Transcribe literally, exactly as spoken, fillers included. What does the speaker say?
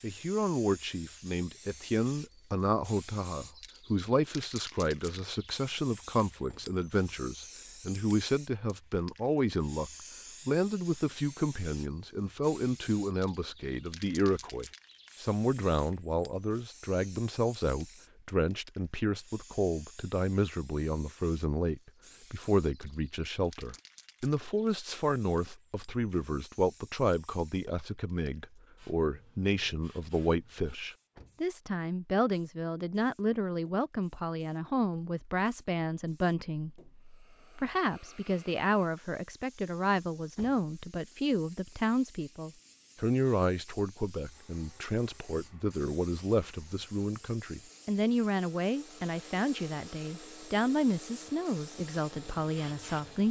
A Huron war chief named Etienne Annahotaha, whose life is described as a succession of conflicts and adventures, and who is said to have been always in luck, landed with a few companions and fell into an ambuscade of the Iroquois. Some were drowned, while others dragged themselves out, drenched and pierced with cold, to die miserably on the frozen lake, before they could reach a shelter. In the forests far north of Three Rivers dwelt the tribe called the Atikamekw, or Nation of the White Fish. This time, Beldingsville did not literally welcome Pollyanna home with brass bands and bunting. Perhaps because the hour of her expected arrival was known to but few of the townspeople. Turn your eyes toward Quebec and transport thither what is left of this ruined country. And then you ran away, and I found you that day, down by Missus Snow's, exulted Pollyanna softly.